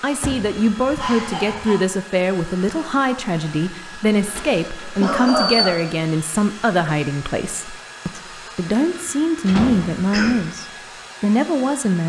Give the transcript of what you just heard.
I see that you both hope to get through this affair with a little high tragedy, then escape and come together again in some other hiding place. It don't seem to me that mine is. There never was a man